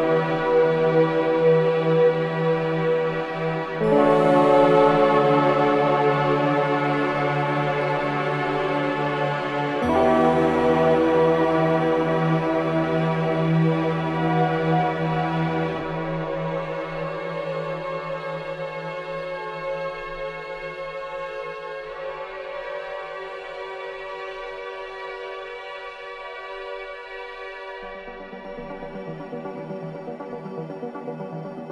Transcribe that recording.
(no speech)